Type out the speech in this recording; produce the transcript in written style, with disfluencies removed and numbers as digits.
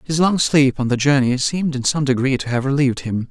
His long sleep on the journey seemed in some degree to have relieved him.